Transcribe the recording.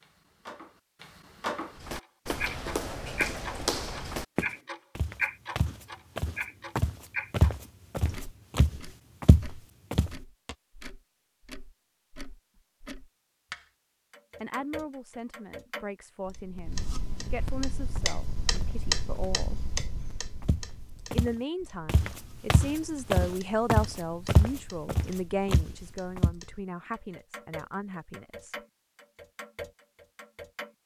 An admirable sentiment breaks forth in him, forgetfulness of self, pity for all. In the meantime, it seems as though we held ourselves neutral in the game which is going on between our happiness and our unhappiness.